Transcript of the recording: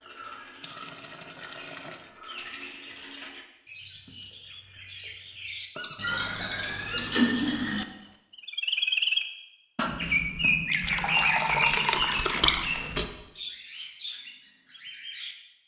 (no speech)